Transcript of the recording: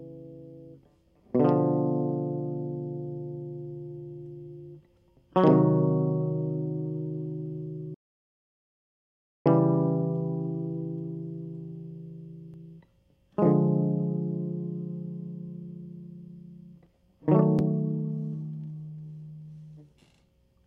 (no speech)